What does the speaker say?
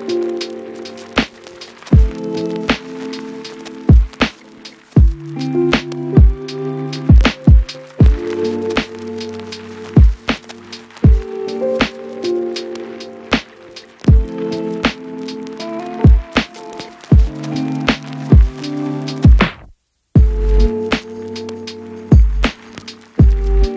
(no speech)